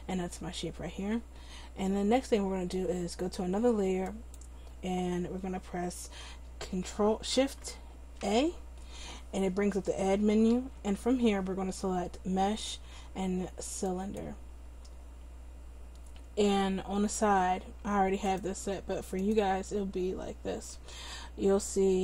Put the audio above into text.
and that's my shape right here. And the next thing we're going to do is go to another layer, and we're going to press Shift A, and it brings up the add menu, and from here we're going to select mesh and cylinder. And on the side, I already have this set, but for you guys it'll be like this. You'll see